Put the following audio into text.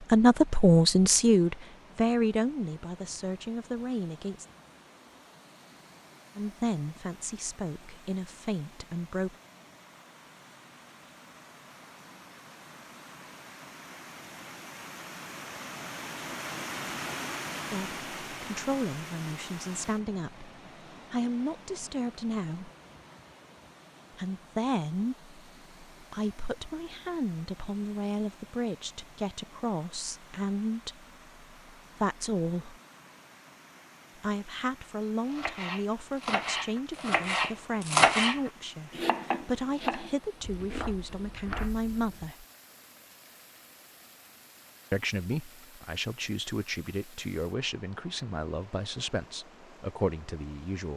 Another pause ensued, varied only by the surging of the rain against. And then Fancy spoke in a faint and broken. Controlling her emotions and standing up. I am not disturbed now. And then I put my hand upon the rail of the bridge to get across, and that's all. I have had for a long time the offer of an exchange of living with a friend in Yorkshire, but I have hitherto refused on account of my mother. Rejection of me, I shall choose to attribute it to your wish of increasing my love by suspense, according to the usual